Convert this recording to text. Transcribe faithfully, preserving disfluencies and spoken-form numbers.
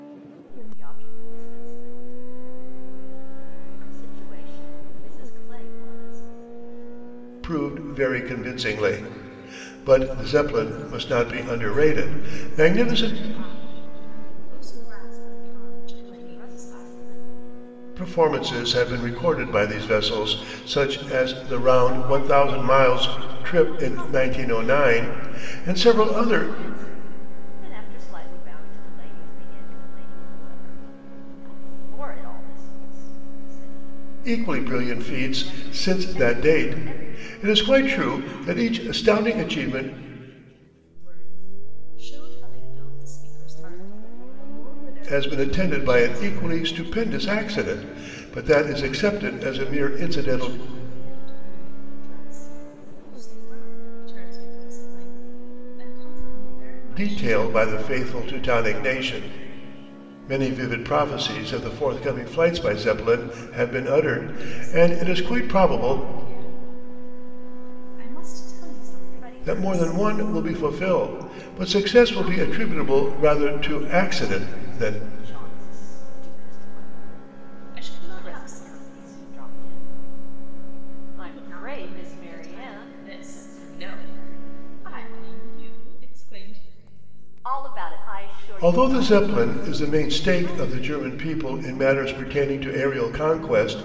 The object of distance. Situation, Missus Clay was proved very convincingly. But the Zeppelin must not be underrated. Magnificent performances have been recorded by these vessels, such as the round one thousand miles trip in nineteen oh nine, and several other equally brilliant feats since that date. It is quite true that each astounding achievement has been attended by an equally stupendous accident, but that is accepted as a mere incidental detail by the faithful Teutonic nation. Many vivid prophecies of the forthcoming flights by Zeppelin have been uttered, and it is quite probable that more than one will be fulfilled, but success will be attributable rather to accident than I'm afraid, Miss Marianne. This no. I mean you, exclaimed. All about it, I assure you. Although the Zeppelin is the main stake of the German people in matters pertaining to aerial conquest,